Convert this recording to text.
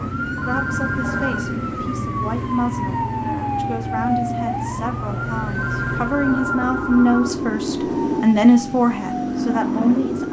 wraps up his face with a piece of white muslin, which goes round his head several times, covering his mouth and nose first, and then his forehead, so that only his